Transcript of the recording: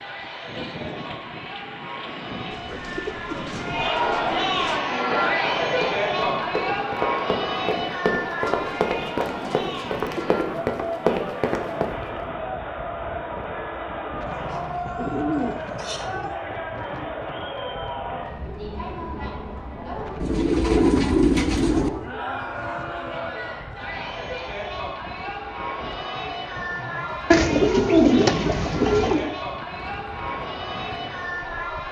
(no speech)